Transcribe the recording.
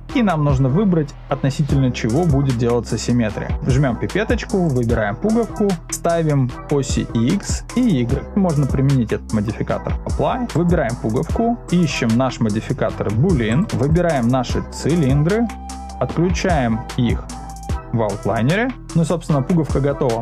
И нам нужно выбрать, относительно чего будет делаться симметрия. Жмем пипеточку, выбираем пуговку, ставим оси X и Y. Можно применить этот модификатор Apply. Выбираем пуговку, ищем наш модификатор Boolean, выбираем наши цилиндры, отключаем их в аутлайнере. Ну, собственно, пуговка готова.